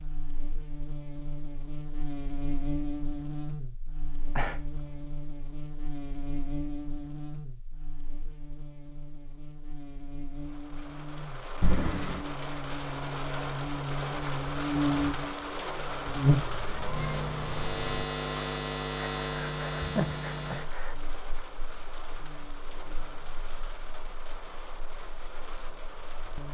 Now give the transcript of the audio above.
(no speech)